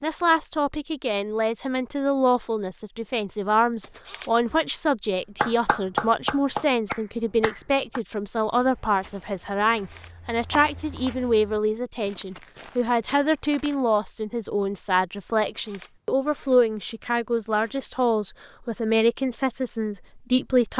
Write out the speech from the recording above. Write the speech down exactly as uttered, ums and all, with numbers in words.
This last topic again led him into the lawfulness of defensive arms, on which subject he uttered much more sense than could have been expected from some other parts of his harangue, and attracted even Waverley's attention, who had hitherto been lost in his own sad reflections. Overflowing Chicago's largest halls with American citizens deeply touched